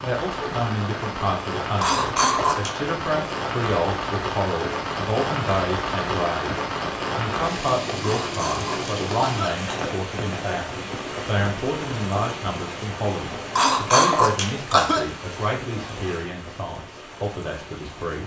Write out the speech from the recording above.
They are also found in different parts of the country, as Chitapras, Creole or Coral, Golden Bay and Ray. In some parts of Yorkshire, where the Rhine range supports have been found, they are imported in large numbers from Holland, but those bred in this country are greatly superior in size, cultivated for this breed.